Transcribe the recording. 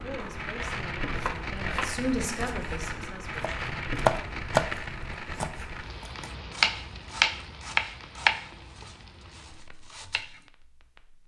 Experience personally, and soon discovered this successful.